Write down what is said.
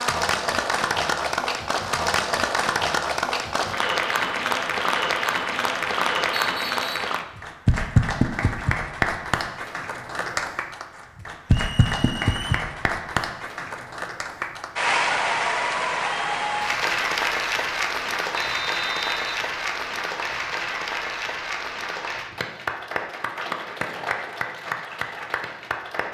(no speech)